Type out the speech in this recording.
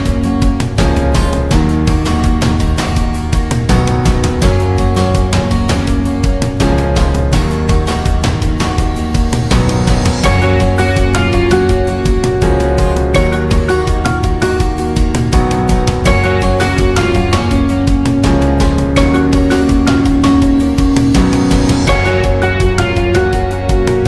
(no speech)